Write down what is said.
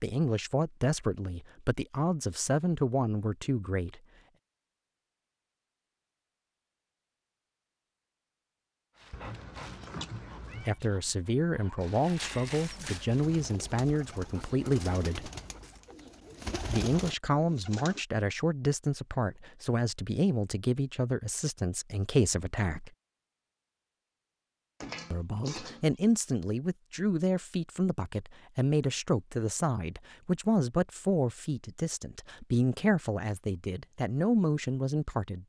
The English fought desperately, but the odds of 7-1 were too great. After a severe and prolonged struggle, the Genoese and Spaniards were completely routed. The English columns marched at a short distance apart so as to be able to give each other assistance in case of attack. Above, and instantly withdrew their feet from the bucket and made a stroke to the side, which was but 4 feet distant, being careful as they did that no motion was imparted